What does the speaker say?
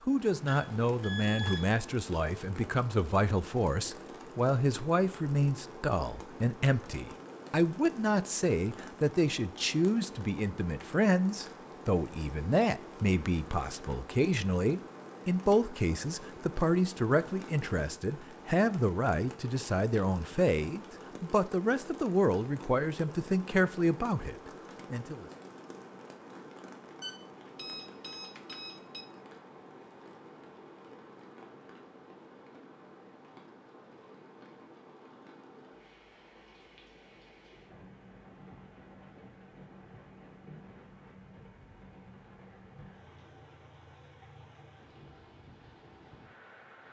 Who does not know the man who masters life and becomes a vital force, while his wife remains dull and empty? I would not say that they should choose to be intimate friends, though even that may be possible occasionally. In both cases, the parties directly interested have the right to decide their own fate, but the rest of the world requires them to think carefully about it.